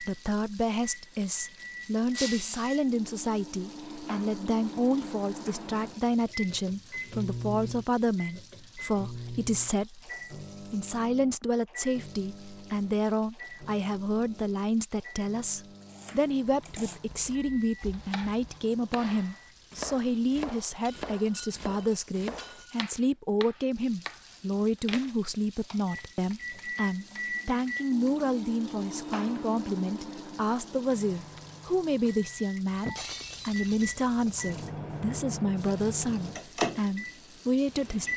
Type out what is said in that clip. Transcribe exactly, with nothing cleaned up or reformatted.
The third behest is learn to be silent in society and let thine own faults distract thine attention from the faults of other men. For it is said, in silence dwelleth safety, and thereon I have heard the lines that tell us, then he wept with exceeding weeping, and night came upon him. So he leaned his head against his father's grave, and sleep overcame him. Glory to him who sleepeth not. Them, and thanking Nur al Din for his fine compliment, asked the Wazir, who may be this young man? And the minister answered, this is my brother's son, and related his